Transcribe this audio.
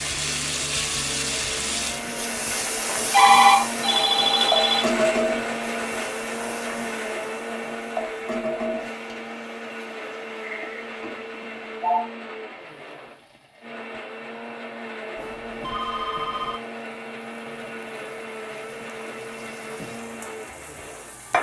(no speech)